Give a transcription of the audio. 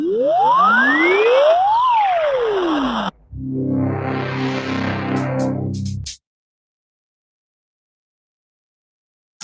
(no speech)